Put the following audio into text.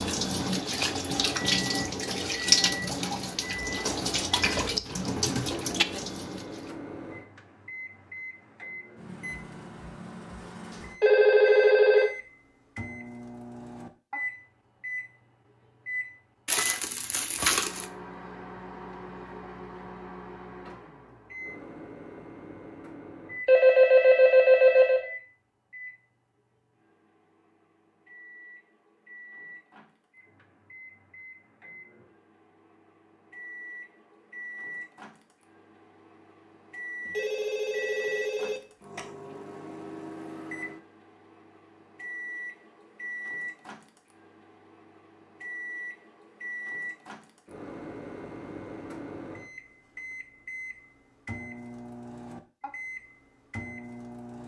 (no speech)